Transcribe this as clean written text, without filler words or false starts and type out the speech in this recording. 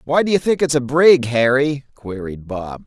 "Why do you think it's a brig, Harry?" queried Bob.